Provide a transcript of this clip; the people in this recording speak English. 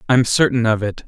I'm certain of it.